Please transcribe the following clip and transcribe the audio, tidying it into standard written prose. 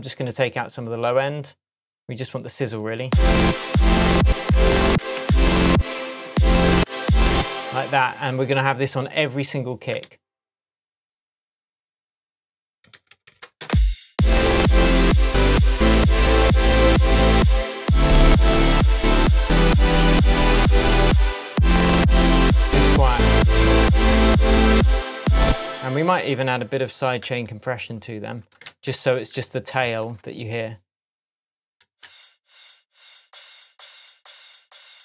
I'm just going to take out some of the low end. We just want the sizzle really. Like that, and we're going to have this on every single kick. Just quiet. And we might even add a bit of sidechain compression to them, just so it's just the tail that you hear.